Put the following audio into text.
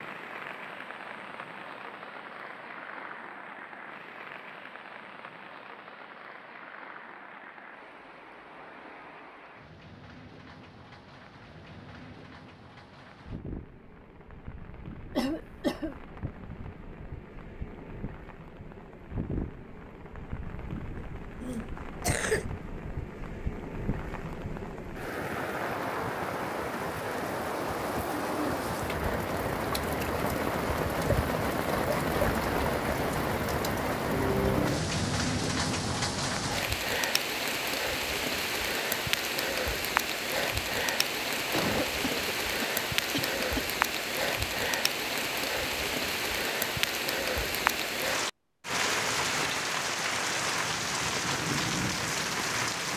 (no speech)